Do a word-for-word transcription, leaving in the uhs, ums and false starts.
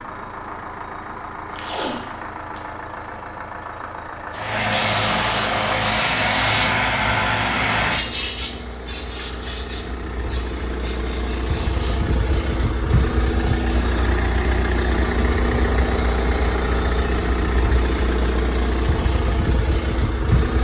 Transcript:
(no speech)